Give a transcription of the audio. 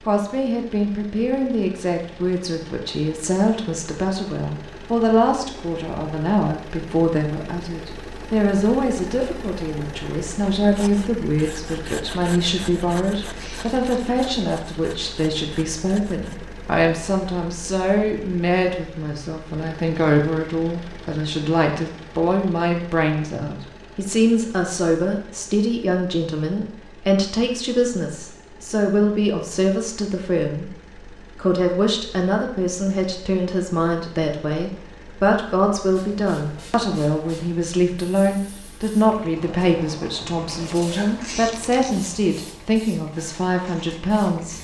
Crosby had been preparing the exact words with which he assailed Mr. Butterwell for the last quarter of an hour before they were uttered. There is always a difficulty in the choice, not only of the words with which money should be borrowed, but of the fashion after which they should be spoken. I am sometimes so mad with myself when I think over it all that I should like to blow my brains out. He seems a sober, steady young gentleman, and takes to business, so will be of service to the firm. Could have wished another person had turned his mind that way, but God's will be done. Butterwell, when he was left alone, did not read the papers which Thompson brought him, but sat instead thinking of his £500.